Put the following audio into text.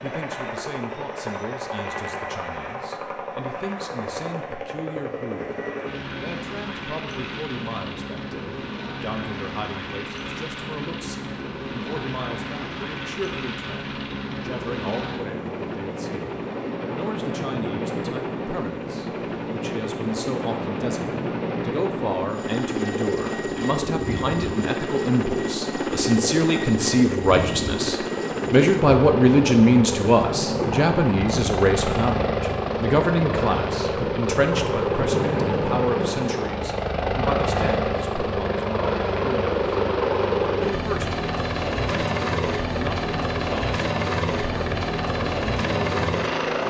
He thinks with the same plot symbols as does the Chinese, and he thinks in the same peculiar groove. They're trapped probably 40 miles that day, down to their hiding places just for a look-see, and 40 miles back they would cheerfully tramp, chattering all the way of what they had seen. Nor is the Chinese the type of permanence, which he has been so often designated. To go far and to endure must have behind it an ethical impulse, a sincerely conceived righteousness. Measured by what religion means to us, the Japanese is a race without religion. The governing class, entrenched by the precedent and power of centuries, and by the standards put upon its mind by the will of the few. In the first place, the right to vote will not limit the class to the